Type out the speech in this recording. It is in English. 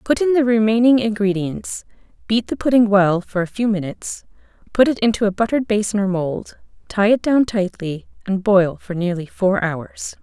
Put in the remaining ingredients. Beat the pudding well for a few minutes. Put it into a buttered basin or mold. Tie it down tightly and boil for nearly 4 hours.